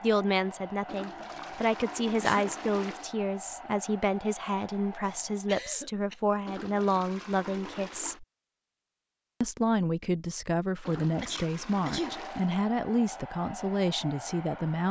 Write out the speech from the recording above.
The old man said nothing, but I could see his eyes fill with tears as he bent his head and pressed his lips to her forehead in a long, loving kiss. The best line we could discover for the next day's march, and had at least the consolation to see that the mountain